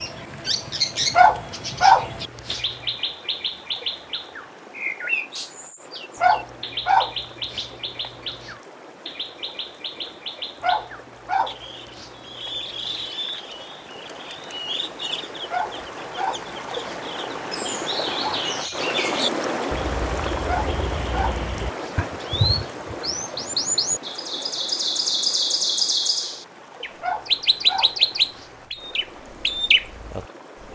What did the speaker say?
(no speech)